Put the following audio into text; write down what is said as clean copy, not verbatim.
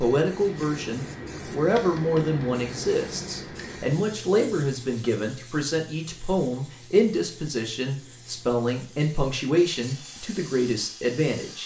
poetical version wherever more than one exists, and much labor has been given to present each poem in disposition, spelling, and punctuation to the greatest advantage.